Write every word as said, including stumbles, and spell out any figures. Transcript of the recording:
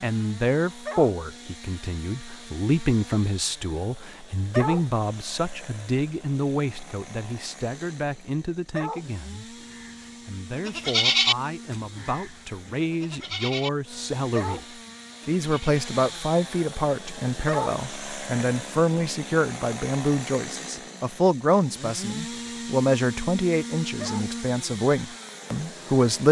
And therefore, he continued, leaping from his stool and giving Bob such a dig in the waistcoat that he staggered back into the tank again, and therefore I am about to raise your salary. These were placed about five feet apart and parallel, and then firmly secured by bamboo joists. A full-grown specimen will measure twenty-eight inches in expansive length, who was